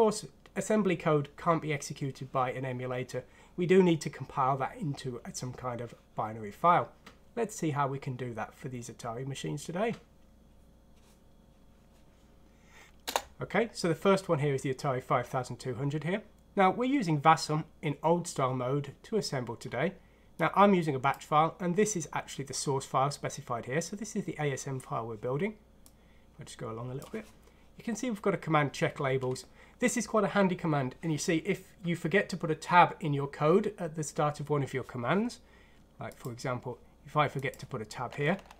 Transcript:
course, assembly code can't be executed by an emulator. We do need to compile that into some kind of binary file. Let's see how we can do that for these Atari machines today. Okay, so the first one here is the Atari 5200 here. Now we're using VASM in old style mode to assemble today. Now I'm using a batch file, and this is actually the source file specified here. So this is the ASM file we're building. I'll just go along a little bit. You can see we've got a command check labels. This is quite a handy command, and you see if you forget to put a tab in your code at the start of one of your commands, like for example, if I forget to put a tab here,